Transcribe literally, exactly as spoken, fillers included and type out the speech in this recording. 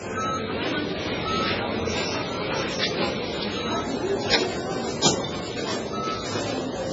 (no speech)